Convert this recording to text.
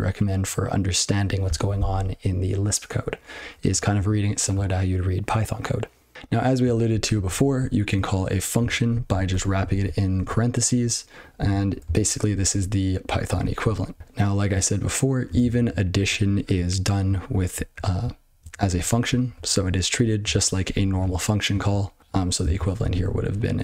recommend for understanding what's going on in the Lisp code is kind of reading it similar to how you'd read Python code. Now, as we alluded to before, you can call a function by just wrapping it in parentheses, and basically this is the Python equivalent. Now, like I said before, even addition is done with as a function, so it is treated just like a normal function call. So the equivalent here would have been